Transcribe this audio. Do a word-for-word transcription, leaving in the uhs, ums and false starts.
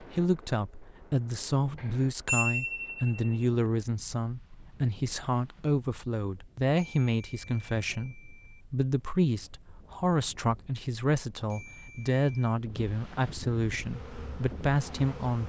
He looked up at the soft blue sky and the newly risen sun, and his heart overflowed. There he made his confession. But the priest, horror struck at his recital, dared not give him absolution, but passed him on